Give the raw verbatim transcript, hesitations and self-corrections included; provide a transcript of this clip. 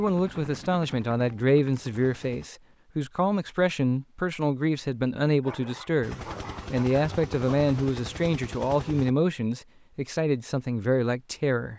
Everyone looked with astonishment on that grave and severe face, whose calm expression personal griefs had been unable to disturb, and the aspect of a man who was a stranger to all human emotions excited something very like terror.